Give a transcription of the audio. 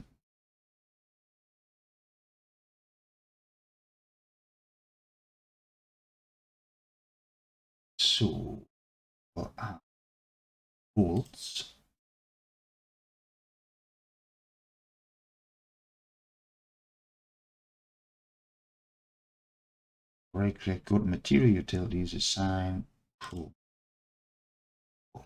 So, bolts. Brake record, material utilities, assign, pro.